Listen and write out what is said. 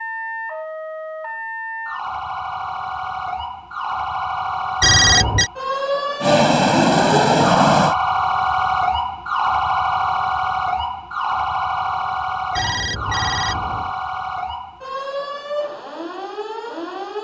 (no speech)